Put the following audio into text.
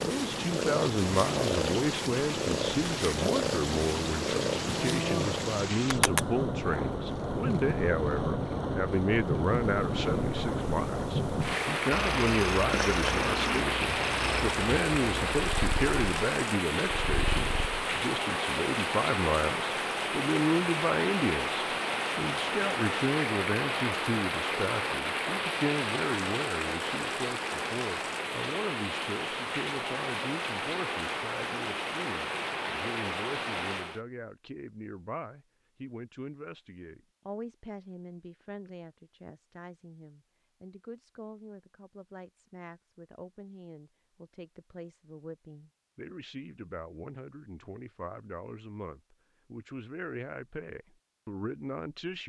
Those 2,000 miles of wasteland consumed a month or more when transportation was by means of bull trains. One day, however, having made the run out of 76 miles, he found when he arrived at his last station that the man who was supposed to carry the bag to the next station, a distance of 85 miles, had been wounded by Indians. When the scout returned with answers to the dispatches, he became very wary as he approached the fort. On one of these trips, he came upon a group of horses tied to a stream. Hearing voices in a dugout cave nearby, he went to investigate. Always pet him and be friendly after chastising him, and a good scolding with a couple of light smacks with open hand will take the place of a whipping. They received about $125 a month, which was very high pay. Written on tissue